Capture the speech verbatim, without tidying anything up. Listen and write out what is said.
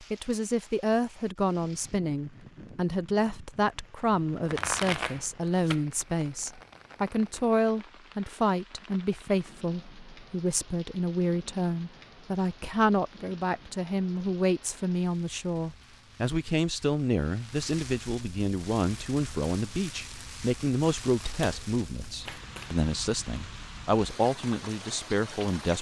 It was as if the earth had gone on spinning and had left that crumb of its surface alone in space. "I can toil and fight and be faithful," he whispered in a weary tone, "but I cannot go back to him who waits for me on the shore." As we came still nearer, this individual began to run to and fro on the beach, making the most grotesque movements. And then assisting. I was alternately despairful and desperate.